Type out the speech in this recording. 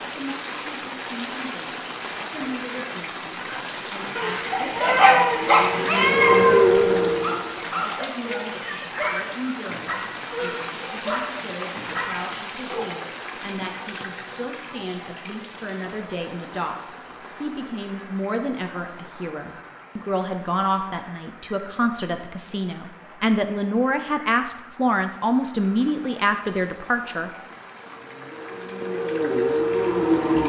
automatically synchronized to handle the safety. And as this happens, we realize that ignorance is a certain good because it necessary that the child should proceed and that he should still stand at least for another day in the dock. He became more than ever a hero. The girl had gone off that night to a concert at the casino, and that Lenora had asked Florence almost immediately after their departure